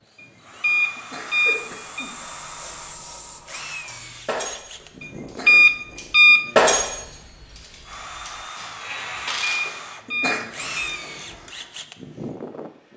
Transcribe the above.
(no speech)